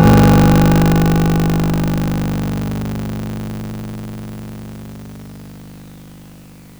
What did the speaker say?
(no speech)